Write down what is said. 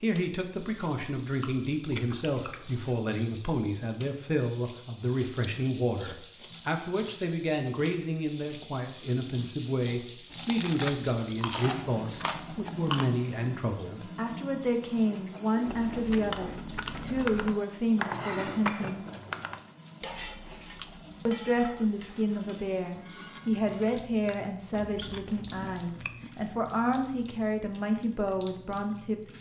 Here he took the precaution of drinking deeply himself before letting the ponies have their fill of the refreshing water, after which they began grazing in their quiet, inoffensive way, leaving their guardian to his thoughts, which were many and troubled. Afterward there came, one after the other, two who were famous for their hunting. He was dressed in the skin of a bear. He had red hair and savage-looking eyes, and for arms he carried a mighty bow with bronze-tipped